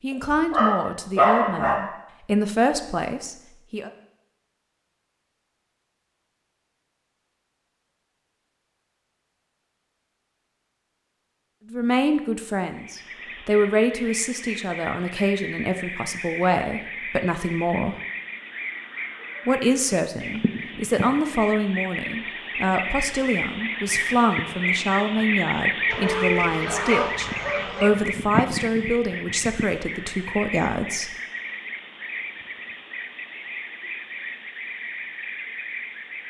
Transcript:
He inclined more to the old man. In the first place, he remained good friends. They were ready to assist each other on occasion in every possible way, but nothing more. What is certain is that on the following morning, Postilion was flung from the Charlemagne yard into the Lion's Ditch, over the 5-story building which separated the 2 courtyards.